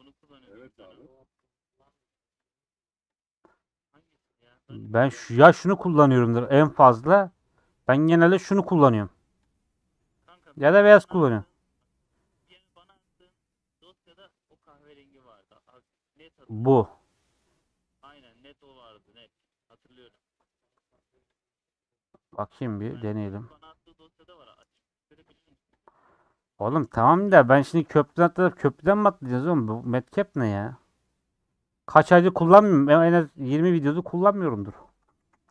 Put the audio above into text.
Bunu kullanıyorum. Evet abi. Hangisi ya? Ben şunu kullanıyorumdur en fazla. Ben genelde şunu kullanıyorum. Kanka, ya da beyaz kullanıyorum. Yani bana attığın dosyada o kahverengi vardı. Net bu. Aynen net o vardı net. Hatırlıyorum. Bakayım bir deneyelim. Bana attığı dosyada var. Oğlum tamam da ben şimdi köprüden atladım. Köprüden mi atlayacağız oğlum? Bu Medcap ne ya? Kaç aydır kullanmıyorum. Ben en az 20 videoda kullanmıyorumdur.